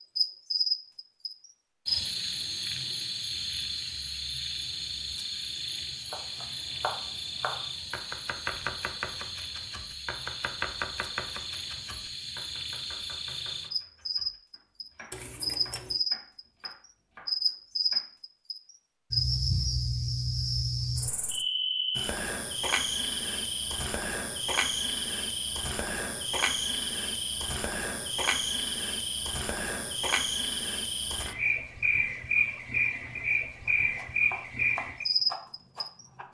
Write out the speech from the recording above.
(no speech)